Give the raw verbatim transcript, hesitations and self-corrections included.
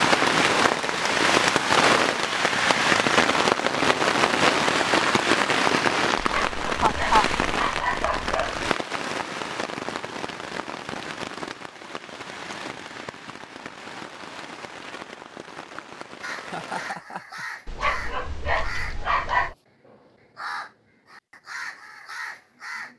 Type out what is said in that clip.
(no speech)